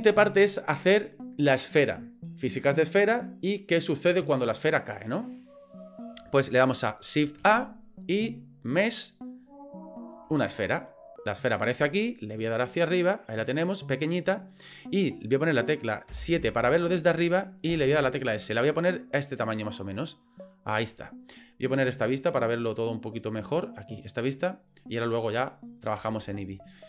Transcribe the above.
La siguiente parte es hacer la esfera, físicas de esfera y qué sucede cuando la esfera cae, ¿no? Pues le damos a Shift A y Mesh, una esfera. La esfera aparece aquí, le voy a dar hacia arriba, ahí la tenemos, pequeñita, y voy a poner la tecla 7 para verlo desde arriba y le voy a dar la tecla S. La voy a poner a este tamaño más o menos. Ahí está. Voy a poner esta vista para verlo todo un poquito mejor. Aquí, esta vista. Y ahora luego ya trabajamos en Eevee.